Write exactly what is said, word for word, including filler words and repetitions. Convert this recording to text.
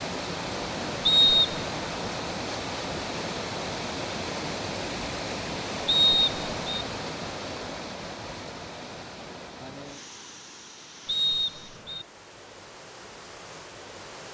(no speech)